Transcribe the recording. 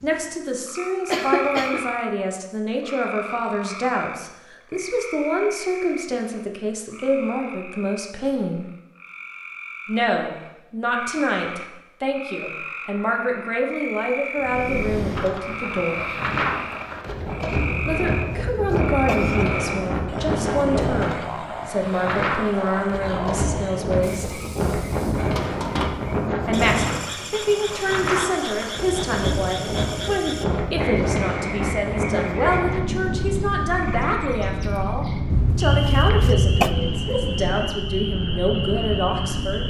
Next to the serious vital anxiety as to the nature of her father's doubts, this was the one circumstance of the case that gave Margaret the most pain. "No, not tonight. Thank you," and Margaret gravely lighted her out of the room and bolted the door. "Mother, come round the garden with me this morning, just one turn," said Margaret, putting her arm around Mrs. Hale's waist. "And Master, if he returns to center at his time of life, when, if it is not to be said he's done well in the church, he's not done badly after all. On account of his opinions, his doubts would do him no good at Oxford.